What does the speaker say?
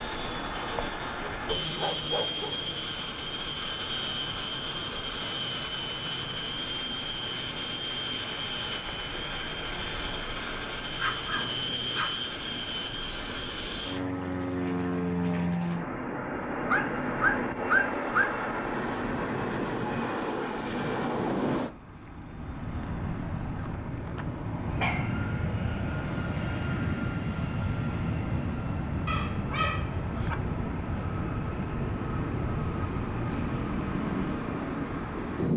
(no speech)